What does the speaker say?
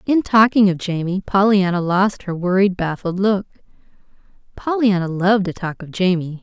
In talking of Jamie, Pollyanna lost her worried, baffled look. Pollyanna loved to talk of Jamie.